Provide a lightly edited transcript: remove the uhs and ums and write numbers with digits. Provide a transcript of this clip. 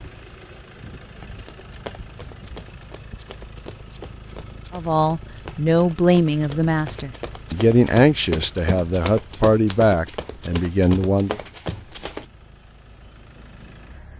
Above all, no blaming of the master. Getting anxious to have the hut party back and begin to wonder.